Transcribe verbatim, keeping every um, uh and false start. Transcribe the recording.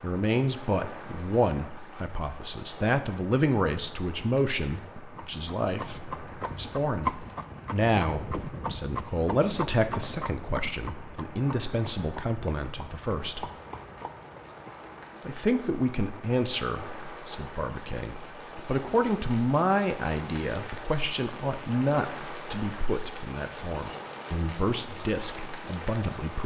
There remains but one hypothesis, that of a living race to which motion, which is life, is foreign. Now, said Nicole, let us attack the second question, an indispensable complement of the first. I think that we can answer, said Barbicane, but according to my idea, the question ought not to be put in that form. And burst disk abundantly proved